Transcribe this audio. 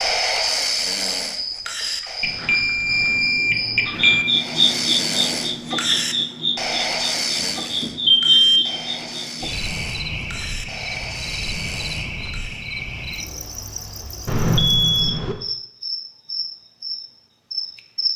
(no speech)